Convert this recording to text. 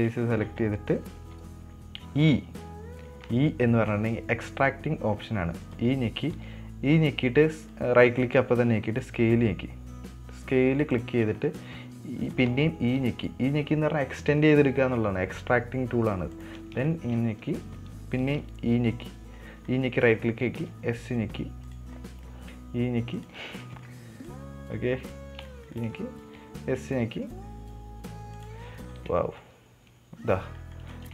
Size select ചെയ്തിട്ട് E എന്ന് പറഞ്ഞിട്ടുണ്ടെങ്കിൽ എക്സ്ട്രാക്റ്റിംഗ് ഓപ്ഷനാണ്. ഈ ഞെക്കിയിട്ട് റൈറ്റ് ക്ലിക്ക് അപ്പോൾ തന്നെ ഞെക്കിയിട്ട് സ്കെയിൽ ക്ലിക്ക് ചെയ്തിട്ട് പിന്നെയും ഈ ഞെക്കി എന്ന് പറഞ്ഞാൽ എക്സ്റ്റെൻഡ് ചെയ്തെടുക്കുക എന്നുള്ളതാണ്. എക്സ്ട്രാക്റ്റിംഗ് ടൂളാണ്. ദെൻ ഇങ്ങനെ ഞെക്കി പിന്നെയും ഈ ഞെക്കി റൈറ്റ് ക്ലിക്ക് ഞെക്കി എസ് ഞെക്കി ഓക്കെ എസ് ഞെക്കി വാവ് ഇതാ